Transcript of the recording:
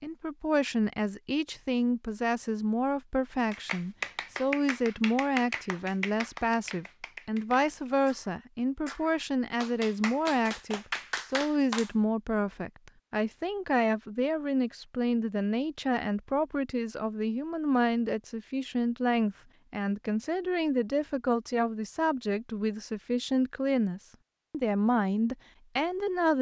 In proportion as each thing possesses more of perfection, so is it more active and less passive, and vice versa. In proportion as it is more active, so is it more perfect. I think I have therein explained the nature and properties of the human mind at sufficient length, and considering the difficulty of the subject with sufficient clearness. Their mind, and another